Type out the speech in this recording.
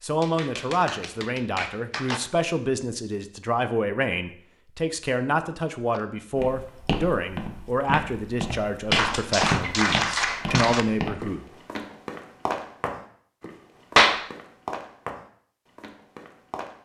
So among the Tarajas, the rain doctor, whose special business it is to drive away rain, takes care not to touch water before, during, or after the discharge of his professional duties. And all the neighborhood.